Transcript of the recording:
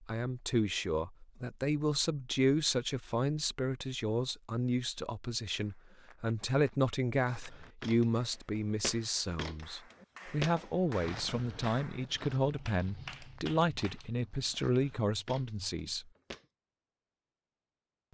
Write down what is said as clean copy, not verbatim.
I am too sure that they will subdue such a fine spirit as yours, unused to opposition, and tell it not in Gath, you must be Mrs. Solmes. We have always, from the time each could hold a pen, delighted in epistolary correspondencies.